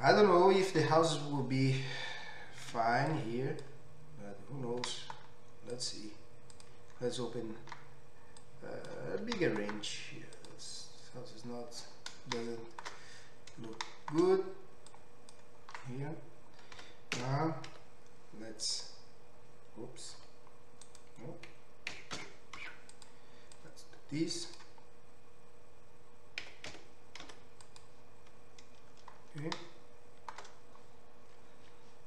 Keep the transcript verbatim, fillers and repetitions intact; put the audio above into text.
I don't know if the houses will be fine here, but who knows. Let's see. Let's open uh, a bigger range here. This house is not doesn't look good here. Now let's oops no. Let's do this. Okay.